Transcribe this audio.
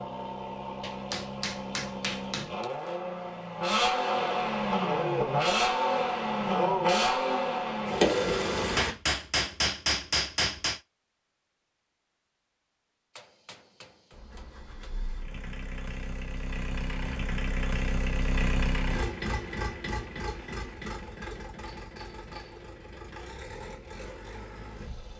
(no speech)